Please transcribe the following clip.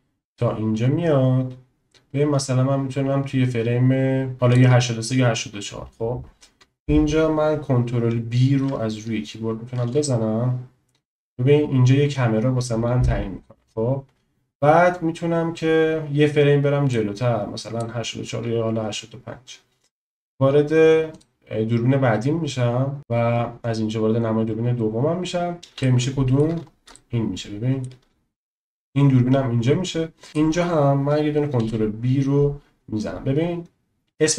تا اینجا میاد. ببین مثلا من میتونم توی فریم حالا یه 83 یا 84 خب اینجا من کنترل بی رو از روی کیبورد میتونم بزنم. ببین اینجا یه کامرا واسه من تعیین میکنه خب. بعد میتونم که یه فریم برم جلوتر مثلا 84 یا حالا 85 وارد دوربین بعدی میشم و از اینجا وارد نمای دوربین دومم میشم که میشه کدوم این میشه. ببین این دوربینم اینجا میشه. اینجا هم من یه دونه کنترل بی رو میزنم. ببین اسم